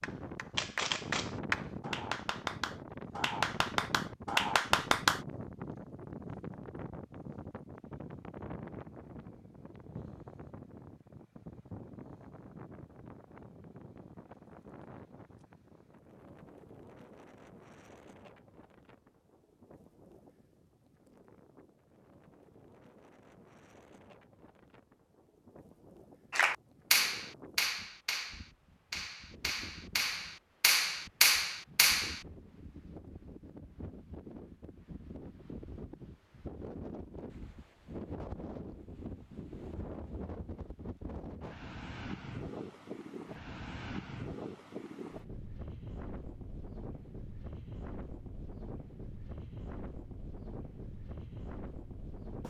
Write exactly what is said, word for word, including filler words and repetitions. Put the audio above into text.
(no speech)